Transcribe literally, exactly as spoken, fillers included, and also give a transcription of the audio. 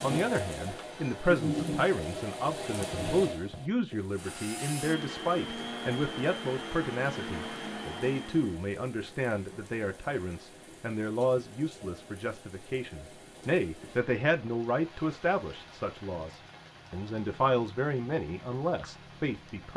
On the other hand, in the presence of tyrants and obstinate opposers, use your liberty in their despite, and with the utmost pertinacity, that they too may understand that they are tyrants, and their laws useless for justification, nay, that they had no right to establish such laws, and defiles very many, unless faith be